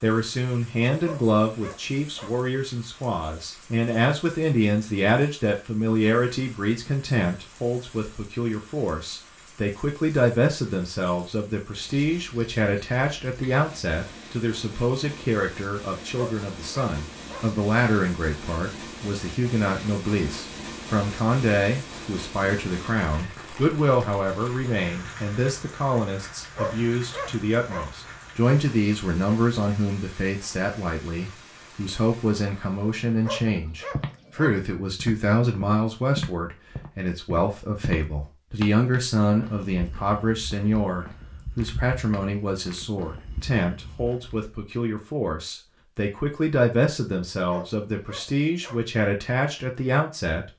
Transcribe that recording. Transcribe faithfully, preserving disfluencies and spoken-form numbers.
They were soon hand in glove with chiefs, warriors, and squaws, and as with Indians, the adage that familiarity breeds contempt holds with peculiar force. They quickly divested themselves of the prestige which had attached at the outset to their supposed character of children of the sun. Of the latter, in great part, was the Huguenot noblesse, from Condé, who aspired to the crown. Goodwill, however, remained, and this the colonists abused to the utmost. Joined to these were numbers on whom the faith sat lightly, whose hope was in commotion and change. Truth, it was two thousand miles westward, and its wealth of fable. The younger son of the impoverished seigneur, whose patrimony was his sword, contempt holds with peculiar force. They quickly divested themselves of the prestige which had attached at the outset